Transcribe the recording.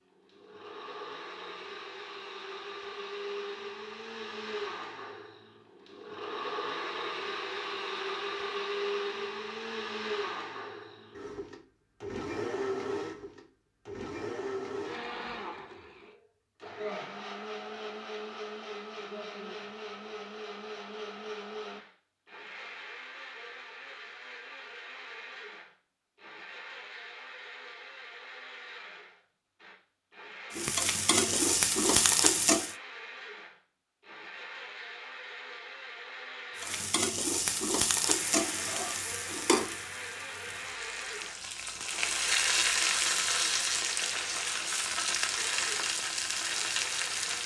(no speech)